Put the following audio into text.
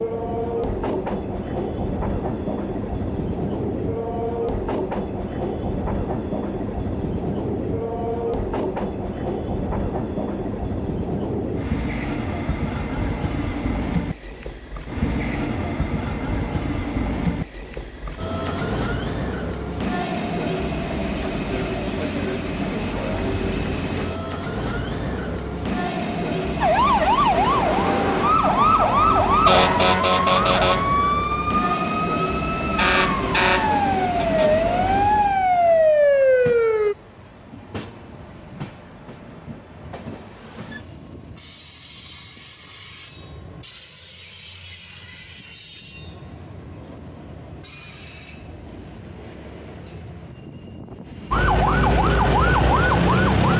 (no speech)